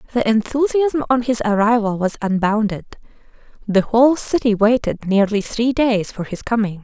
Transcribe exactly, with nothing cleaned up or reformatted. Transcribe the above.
The enthusiasm on his arrival was unbounded. The whole city waited nearly three days for his coming.